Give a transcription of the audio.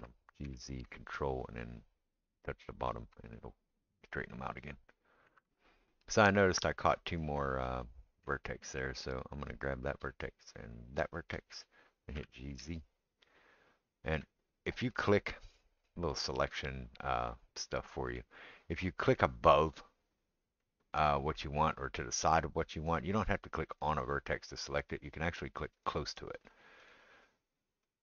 GZ control and then touch the bottom and it'll straighten them out again. So I noticed I caught 2 more vertex there, so I'm going to grab that vertex and hit GZ. And if you click, a little selection stuff for you, if you click above what you want or to the side of what you want, you don't have to click on a vertex to select it. You can actually click close to it.